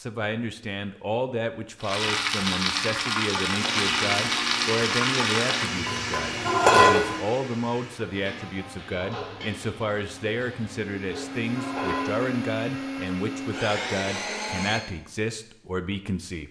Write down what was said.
If I understand all that which follows from the necessity of the nature of God, or identity of the attributes of God, that is, all the modes of the attributes of God, insofar as they are considered as things which are in God and which without God cannot exist or be conceived.